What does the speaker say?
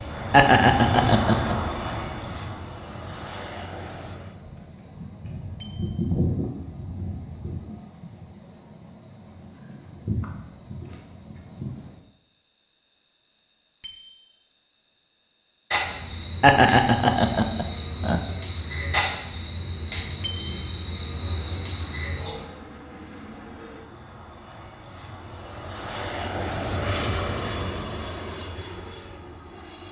(no speech)